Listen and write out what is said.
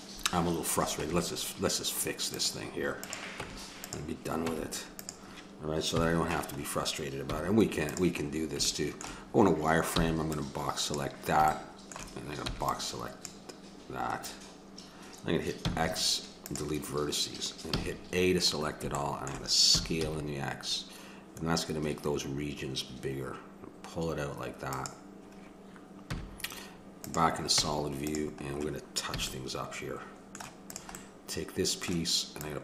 I'm a little frustrated. Let's just fix this thing here and be done with it. All right, so that I don't have to be frustrated about it. And we can do this too. I want a wireframe. I'm going to box select that, and I'm going to box select that. I'm going to hit X and delete vertices, and hit A to select it all, and I'm going to scale in the X, and that's going to make those regions bigger. Pull it out like that. Back in the solid view, and we're going to touch things up here. Take this piece, and I'm going to